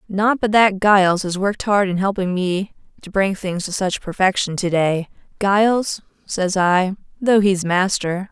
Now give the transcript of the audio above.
Not but that Giles has worked hard in helping me to bring things to such perfection today. Giles, says I, though he's master,